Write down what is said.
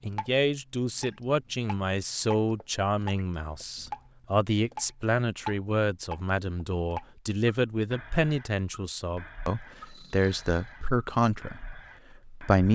Engage to sit watching my so charming mouse, are the explanatory words of Madame Dor, delivered with a penitential sob. There's the per contra. By me